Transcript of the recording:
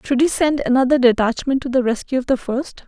Should you send another detachment to the rescue of the first?